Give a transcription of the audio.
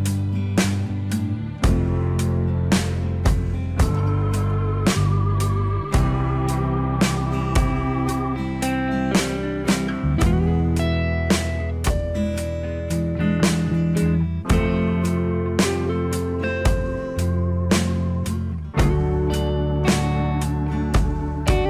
(no speech)